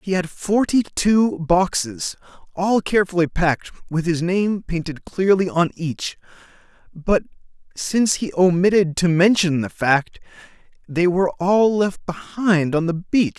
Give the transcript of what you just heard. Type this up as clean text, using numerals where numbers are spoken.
He had 42 boxes, all carefully packed, with his name painted clearly on each. But since he omitted to mention the fact, they were all left behind on the beach.